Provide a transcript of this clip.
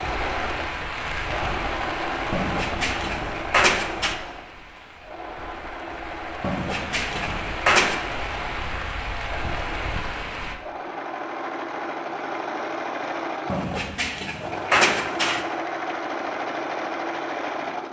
(no speech)